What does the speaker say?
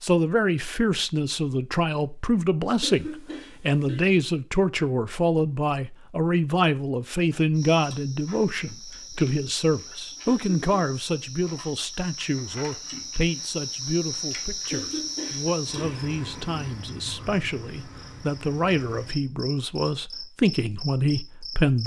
So the very fierceness of the trial proved a blessing, and the days of torture were followed by a revival of faith in God and devotion to his service. Who can carve such beautiful statues or paint such beautiful pictures? It was of these times especially that the writer of Hebrews was thinking when he penned